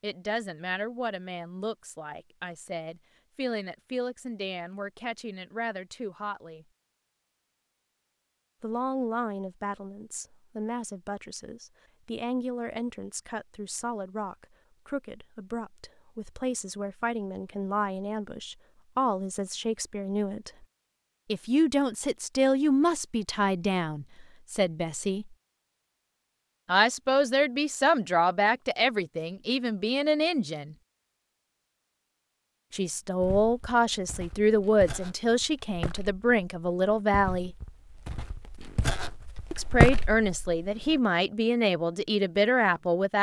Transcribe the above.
It doesn't matter what a man looks like, I said, feeling that Felix and Dan were catching it rather too hotly. The long line of battlements, the massive buttresses, the angular entrance cut through solid rock, crooked, abrupt, with places where fighting men can lie in ambush, all is as Shakespeare knew it. "If you don't sit still, you must be tied down," said Bessie. "I suppose there'd be some drawback to everything, even being an Injun." She stole cautiously through the woods until she came to the brink of a little valley. Felix prayed earnestly that he might be enabled to eat a bitter apple without